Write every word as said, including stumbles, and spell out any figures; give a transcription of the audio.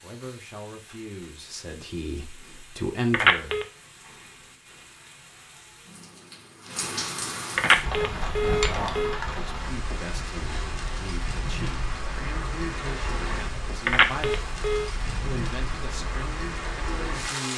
Whoever shall refuse, said he, to enter in the Bible, who invented a strange